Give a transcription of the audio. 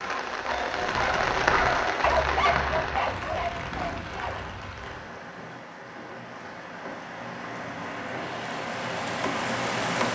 (no speech)